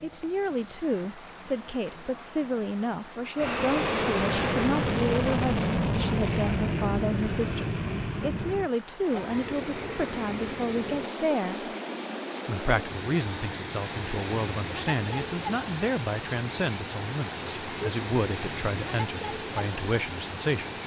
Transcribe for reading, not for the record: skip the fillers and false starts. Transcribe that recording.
"It's nearly 2, said Kate, but civilly enough, for she had grown to see that she could not rule her husband as she had done her father and her sister. "It's nearly 2, and it will be supper time before we get there." When practical reason thinks itself into a world of understanding, it does not thereby transcend its own limits, as it would if it tried to enter by intuition or sensation.